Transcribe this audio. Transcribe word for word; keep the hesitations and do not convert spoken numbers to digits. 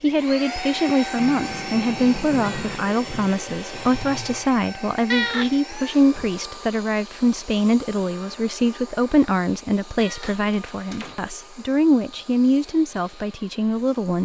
He had waited patiently for months, and had been put off with idle promises, or thrust aside, while every greedy, pushing priest that arrived from Spain and Italy was received with open arms and a place provided for him. Thus, during which he amused himself by teaching the little ones